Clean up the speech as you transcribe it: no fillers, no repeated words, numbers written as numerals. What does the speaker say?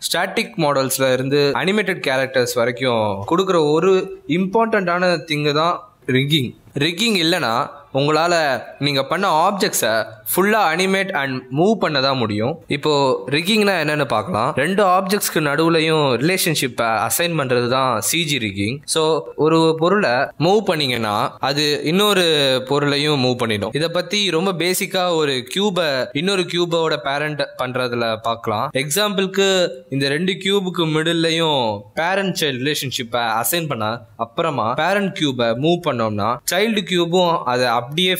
Static மாடல்ஸ்ல இருந்து animated characters வரைக்கும் கொடுக்குற ஒரு இம்பார்ட்டண்ட்டான திங்கு தான் ரிக்கிங். ரிக்கிங் இல்லைன்னா உங்களால் நீங்கள் பண்ண ஆப்ஜெக்ட்ஸை ஃபுல்லாக அனிமேட் அண்ட் மூவ் பண்ண தான் முடியும். இப்போது ரிக்கிங்னா என்னென்னு பார்க்கலாம். 2 ஆப்ஜெக்ட்ஸ்க்கு நடுவுலையும் ரிலேஷன்ஷிப்பை அசைன் பண்ணுறது தான் சிஜி ரிக்கிங். ஸோ ஒரு பொருளை மூவ் பண்ணிங்கன்னா அது இன்னொரு பொருளையும் மூவ் பண்ணிடும். இதை பற்றி ரொம்ப பேசிக்காக ஒரு கியூபை இன்னொரு கியூபோட பேரண்ட் பண்ணுறதுல பார்க்கலாம். எக்ஸாம்பிளுக்கு இந்த 2 கியூபுக்கு மிடில்லையும் பேரண்ட் சைல்டு ரிலேஷன்ஷிப்பை அசைன் பண்ண அப்புறமா பேரண்ட் கியூபை மூவ் பண்ணோம்னா சைல்டு கியூபும் அதை அப்படியே